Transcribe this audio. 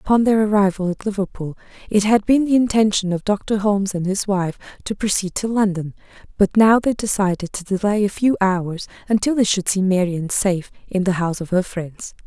Upon their arrival at Liverpool, it had been the intention of Dr. Holmes and his wife to proceed to London, but now they decided to delay a few hours until they should see Marian safe in the house of her friends.